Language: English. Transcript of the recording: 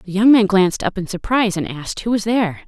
The young man glanced up in surprise and asked who was there.